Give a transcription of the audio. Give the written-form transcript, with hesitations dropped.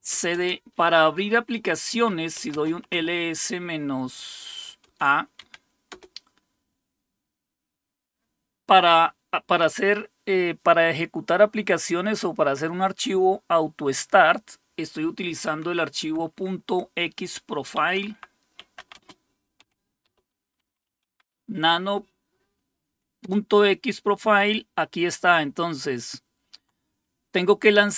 cd. Para abrir aplicaciones, si doy un ls-a, para ejecutar aplicaciones o para hacer un archivo AutoStart, estoy utilizando el archivo .xprofile nano.xprofile. Aquí está. Entonces tengo que lanzar